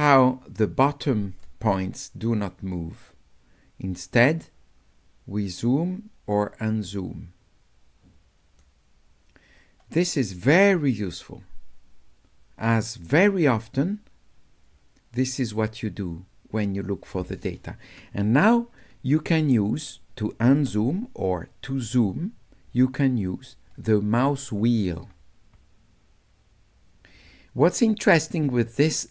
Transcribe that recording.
how the bottom points do not move. Instead, we zoom or unzoom. This is very useful, as very often this is what you do when you look for the data. And now you can use, to unzoom or to zoom, you can use the mouse wheel. What's interesting with this